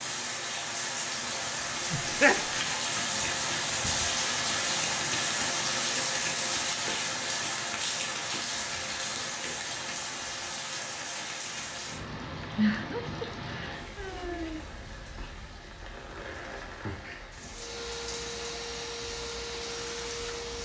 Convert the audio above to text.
(no speech)